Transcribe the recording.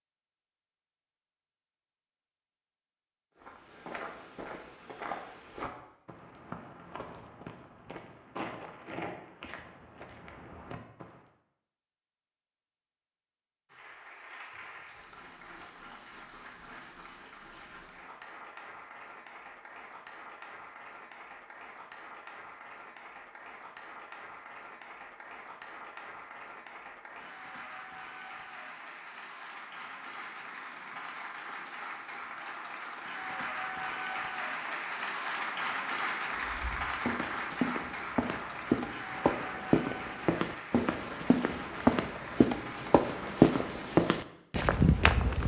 (no speech)